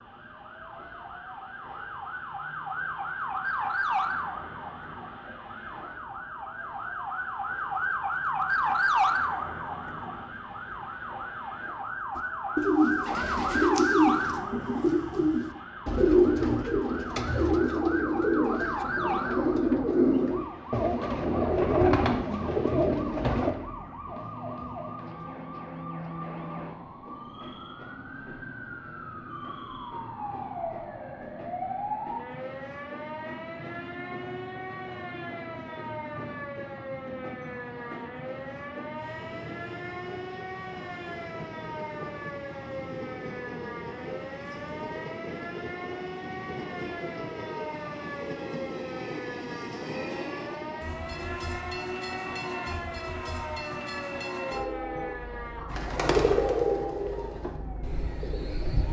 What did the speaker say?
(no speech)